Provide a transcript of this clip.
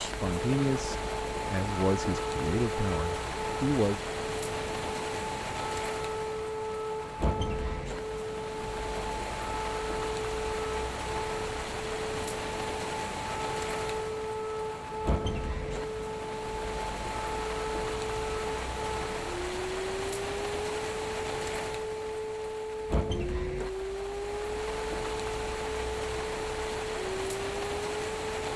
Spontaneous as was his creative power, he was